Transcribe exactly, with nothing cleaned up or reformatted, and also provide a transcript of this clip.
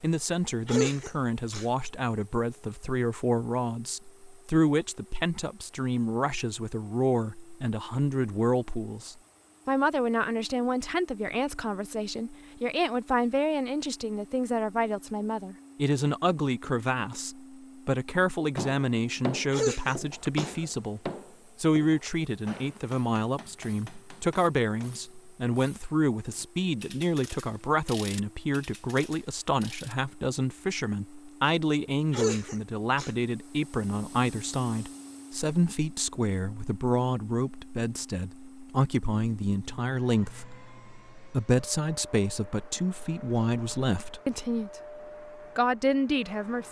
In the center, the main current has washed out a breadth of three or four rods, through which the pent-up stream rushes with a roar and a hundred whirlpools. My mother would not understand one-tenth of your aunt's conversation. Your aunt would find very uninteresting the things that are vital to my mother. It is an ugly crevasse, but a careful examination showed the passage to be feasible. So we retreated an eighth of a mile upstream, took our bearings, and went through with a speed that nearly took our breath away and appeared to greatly astonish a half-dozen fishermen, idly angling from the dilapidated apron on either side. Seven feet square, with a broad roped bedstead, occupying the entire length. A bedside space of but two feet wide was left. Continued. God did indeed have mercy.